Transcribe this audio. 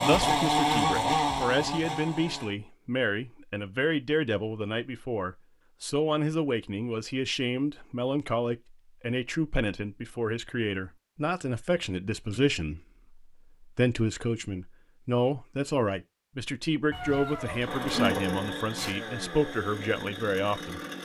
Thus with Mr. T-Brain, for as he had been beastly, merry, and a very daredevil the night before, so on his awakening was he ashamed, melancholic, and a true penitent before his Creator. Not an affectionate disposition. Then to his coachman, "No, that's all right." Mr. T-Brick drove with the hamper beside him on the front seat and spoke to her gently very often.